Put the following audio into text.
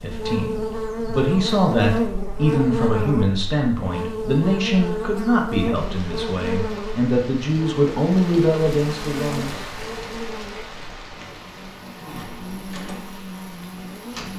15. But he saw that, even from a human standpoint, the nation could not be helped in this way, and that the Jews would only rebel against the Romans.